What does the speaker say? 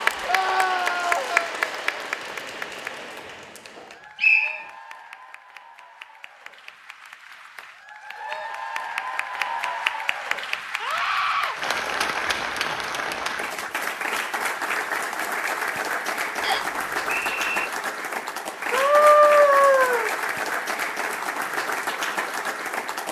(no speech)